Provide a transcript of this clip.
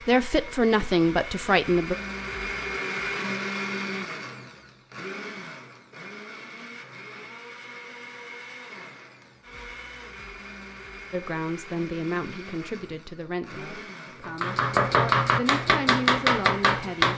They're fit for nothing but to frighten the birds. Grounds than the amount he contributed to the rent. The next time he was alone with Hetty,